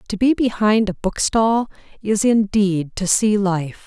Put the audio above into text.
To be behind a bookstall is indeed to see life.